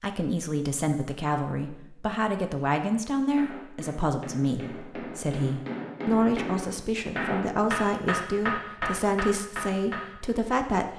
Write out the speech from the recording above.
I can easily descend with the cavalry, but how to get the wagons down there is a puzzle to me," said he. Knowledge or suspicion from the outside is due, DeSantis said, to the fact that